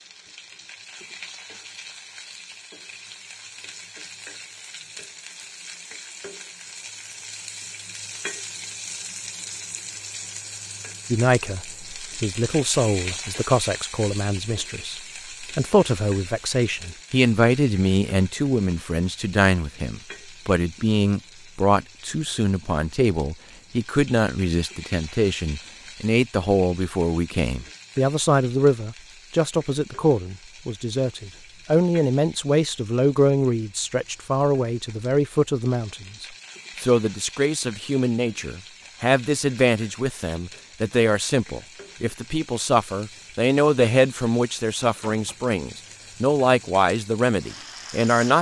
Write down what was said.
Yunaika, his little soul, as the Cossacks call a man's mistress, and thought of her with vexation. He invited me and 2 women friends to dine with him, but it being brought too soon upon table, he could not resist the temptation, and ate the whole before we came. The other side of the river, just opposite the cordon, was deserted. Only an immense waste of low-growing reeds stretched far away to the very foot of the mountains. So the disgrace of human nature have this advantage with them, that they are simple. If the people suffer, they know the head from which their suffering springs, know likewise the remedy, and are not